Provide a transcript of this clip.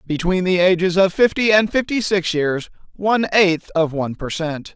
Between the ages of 50 and 56 years, 1/8 of 1%.